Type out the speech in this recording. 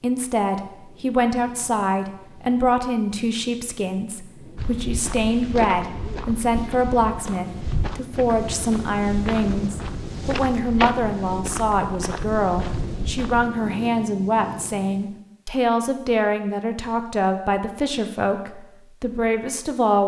Instead, he went outside and brought in 2 sheepskins, which he stained red and sent for a blacksmith to forge some iron rings. But when her mother-in-law saw it was a girl, she wrung her hands and wept, saying, "Tales of daring that are talked of by the fisher folk, the bravest of all